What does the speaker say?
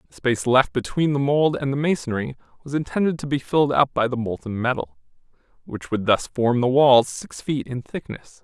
The space left between the mold and the masonry was intended to be filled out by the molten metal, which would thus form the walls 6 feet in thickness.